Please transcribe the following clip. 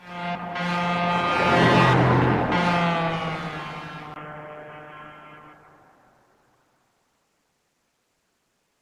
(no speech)